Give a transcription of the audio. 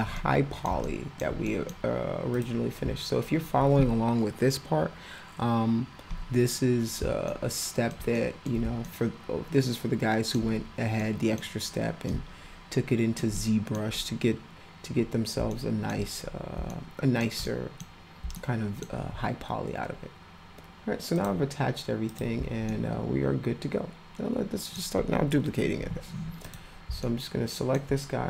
high poly that we originally finished. So if you're following along with this part, this is a step that, you know, this is for the guys who went ahead the extra step and took it into ZBrush to get themselves a nicer kind of high poly out of it. All right, so now I've attached everything and we are good to go. Now let's just start now duplicating it. So I'm just going to select this guy